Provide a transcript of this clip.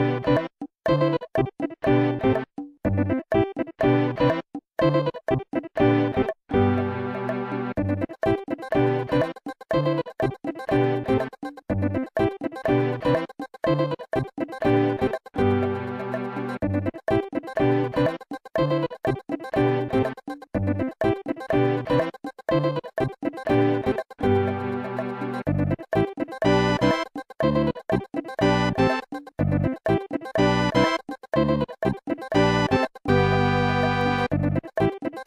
(no speech)